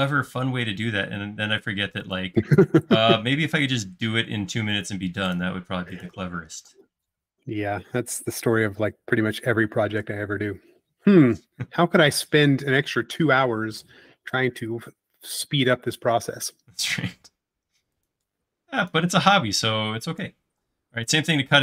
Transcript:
clever, fun way to do that, and then I forget that, like, maybe if I could just do it in 2 minutes and be done, that would probably be the cleverest. Yeah, that's the story of like pretty much every project I ever do. How could I spend an extra 2 hours trying to speed up this process? That's right. Yeah, but it's a hobby, so it's okay. All right, same thing to cut